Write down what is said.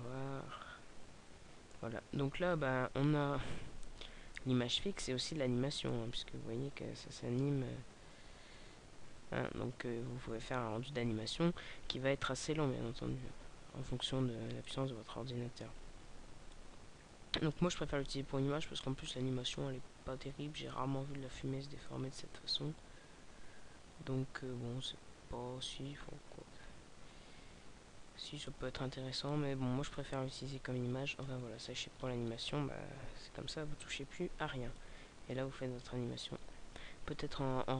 Voilà, donc là on a l'image fixe et aussi l'animation, puisque vous voyez que ça s'anime. Donc vous pouvez faire un rendu d'animation qui va être assez long, bien entendu, en fonction de la puissance de votre ordinateur. Donc moi je préfère l'utiliser pour une image parce qu'en plus l'animation elle est pas terrible, j'ai rarement vu de la fumée se déformer de cette façon. Donc bon, c'est pas si ça peut être intéressant, mais bon, moi je préfère l'utiliser comme une image. Enfin voilà, sachez pour l'animation, c'est comme ça, vous touchez plus à rien. Et là vous faites votre animation. Peut-être en